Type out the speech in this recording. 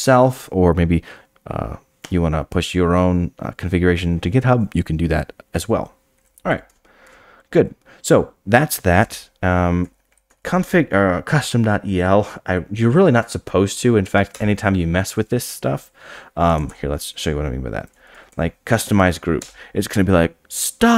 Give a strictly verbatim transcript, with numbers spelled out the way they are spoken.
yourself, or maybe uh, you want to push your own uh, configuration to GitHub, you can do that as well. All right, good. So that's that. Um, config or custom.el, I, you're really not supposed to. In fact, anytime you mess with this stuff, um, here, let's show you what I mean by that. Like customize group, it's going to be like, stop.